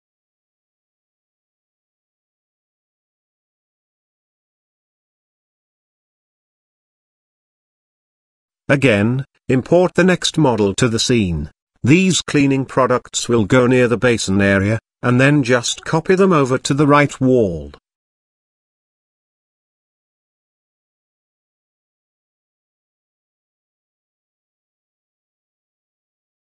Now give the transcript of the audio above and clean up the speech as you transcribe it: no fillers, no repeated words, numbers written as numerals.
Again, import the next model to the scene. These cleaning products will go near the basin area, and then just copy them over to the right wall.